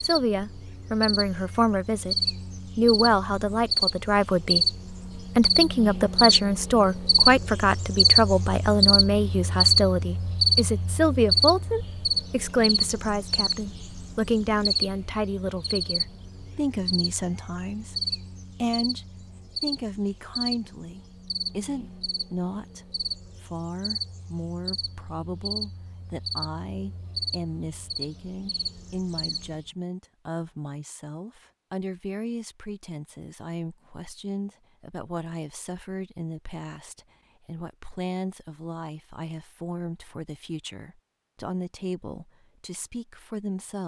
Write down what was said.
Sylvia, remembering her former visit, knew well how delightful the drive would be, and thinking of the pleasure in store, quite forgot to be troubled by Eleanor Mayhew's hostility. "Is it Sylvia Fulton?" exclaimed the surprised captain, looking down at the untidy little figure. "Think of me sometimes, and think of me kindly. Is it not far more probable that I am mistaken in my judgment of myself? Under various pretenses, I am questioned about what I have suffered in the past and what plans of life I have formed for the future. On the table, to speak for themselves,